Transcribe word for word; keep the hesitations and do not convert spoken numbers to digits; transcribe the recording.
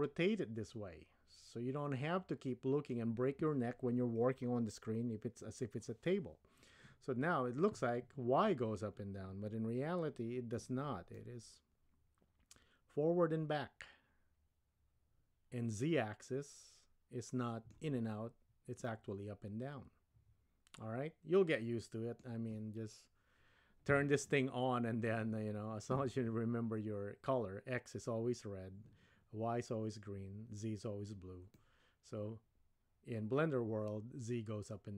rotate it this way. So you don't have to keep looking and break your neck when you're working on the screen if it's as if it's a table. So now it looks like Y goes up and down, but in reality it does not. It is forward and back. And Z-axis is not in and out, it's actually up and down. All right, you'll get used to it. I mean, just turn this thing on and then, you know, as long as you remember your color, X is always red, Y is always green, Z is always blue. So in Blender world, Z goes up and